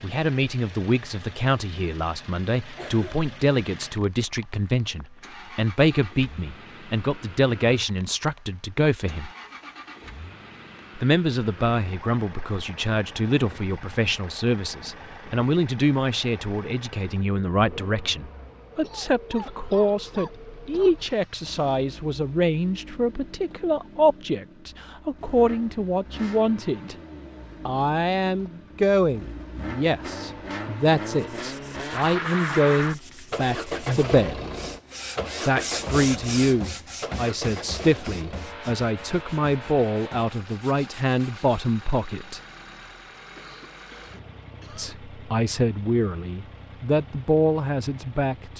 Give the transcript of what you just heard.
We had a meeting of the Whigs of the county here last Monday to appoint delegates to a district convention, and Baker beat me and got the delegation instructed to go for him. The members of the bar here grumble because you charge too little for your professional services, and I'm willing to do my share toward educating you in the right direction. Except, of course, that each exercise was arranged for a particular object, according to what you wanted. I am going. Yes, that's it. I am going back to bed. That's free to you, I said stiffly, as I took my ball out of the right-hand bottom pocket. I said wearily that the ball has its back